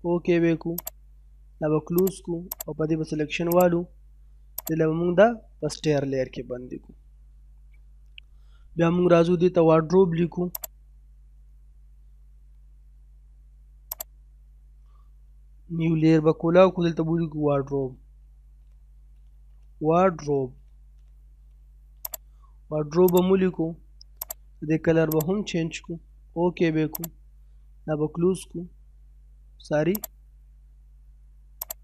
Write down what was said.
اوکې وکړو دا به کلوز کو او په دې به سلیکشن والو دلته به موږ دا په سټیر لیر کې باندې کو بیا موږ راځو دې ته واردروب لیکو نیو لیر به کولاو کو دلته به ولیکو واردروب به مو لیکو دې کلر به هم چینج کو اوکې به کو دا به کلوز کو ساری